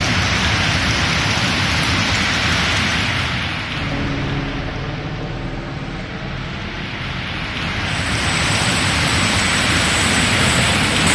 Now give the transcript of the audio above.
(no speech)